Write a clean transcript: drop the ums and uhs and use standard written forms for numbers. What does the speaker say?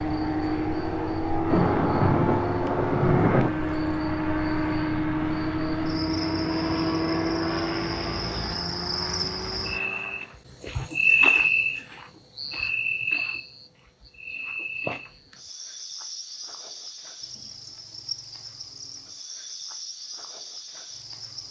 (no speech)